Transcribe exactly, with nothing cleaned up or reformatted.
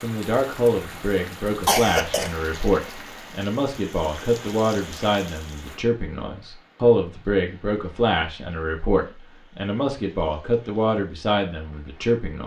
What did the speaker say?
From the dark hull of the brig broke a flash and a report, and a musket ball cut the water beside them with a chirping noise. Hull of the brig broke a flash and a report, and a musket ball cut the water beside them with a chirping noise.